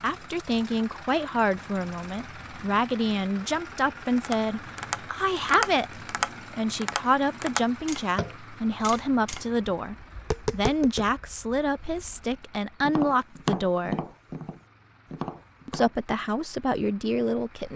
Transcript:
After thinking quite hard for a moment, Raggedy Ann jumped up and said, "I have it!" And she caught up the Jumping Jack and held him up to the door. Then Jack slid up his stick and unlocked the door. "What's up at the house about your dear little kitten?"